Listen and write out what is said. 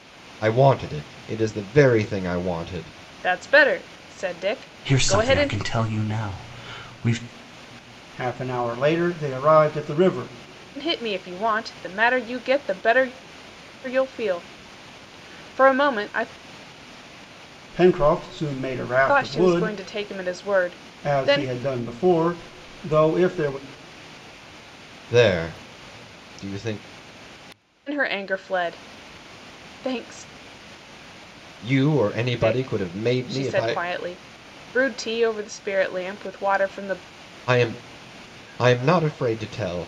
I wanted it. It is the very thing I wanted. That's better, said Dick. Here's something I can tell you now. Half an hour later, they arrived at the river. Hit me if you want. The madder you get, the better you'll feel. For a moment, Pencroft soon made a raft of wood. I thought she was going to take him at his word. As he had done before, though if there was... There. Do you think... And her anger fled. Thanks. You or anybody could have made me, she said quietly. Brewed tea over the spirit lamp with water from the... I am not afraid to tell.